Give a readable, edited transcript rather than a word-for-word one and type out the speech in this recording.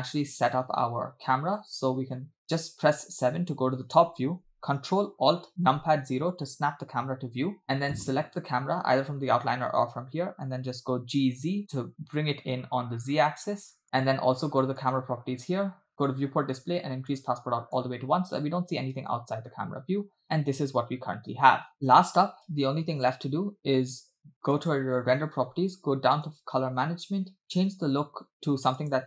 actually set up our camera. So we can just press 7 to go to the top view, Control Alt Numpad 0 to snap the camera to view, and then select the camera either from the outliner or from here, and then just go GZ to bring it in on the Z axis, and then also go to the camera properties here, go to viewport display and increase passport out all the way to 1 so that we don't see anything outside the camera view. And this is what we currently have. Last up, the only thing left to do is go to your render properties, go down to color management, change the look to something that